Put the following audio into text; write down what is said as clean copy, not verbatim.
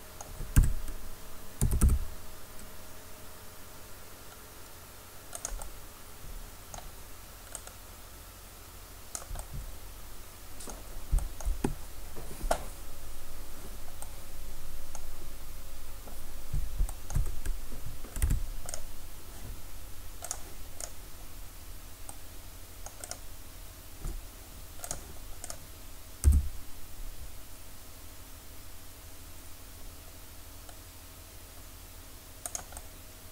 (no speech)